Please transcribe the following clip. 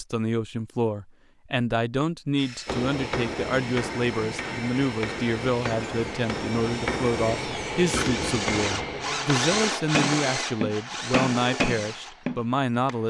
on the ocean floor, and I don't need to undertake the arduous labors and maneuvers d'Urville had to attempt in order to float off his sloops of war. The Zealous and the new Astrolabe well nigh perished, but my Nautilus